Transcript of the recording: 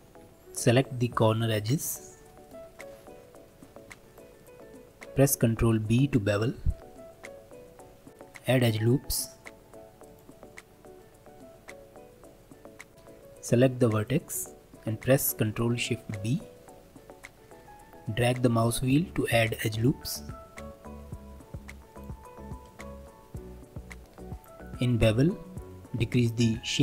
Select the corner edges. Press Ctrl B to bevel. Add edge loops. Select the vertex and press Ctrl Shift B. Drag the mouse wheel to add edge loops. In bevel, decrease the shape